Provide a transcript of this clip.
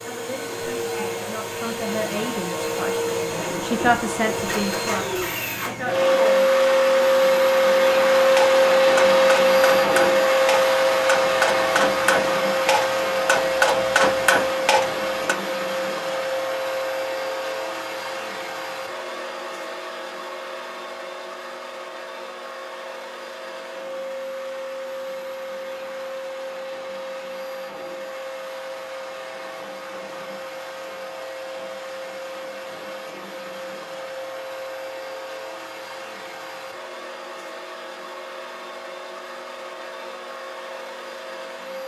Not felt her aid in this fight. She felt a sense of being crushed.